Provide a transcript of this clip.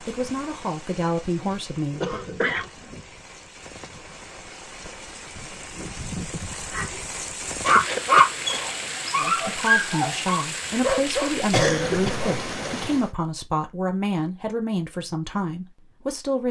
It was not a halt the galloping horse had made. He paused from the shy. In a place where the underwood grew thick, he came upon a spot where a man had remained for some time, was still